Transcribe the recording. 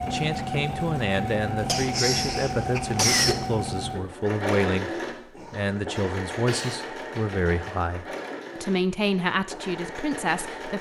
chant came to an end, and the three gracious epithets in which it closes were full of wailing, and the children's voices were very high. To maintain her attitude as princess, the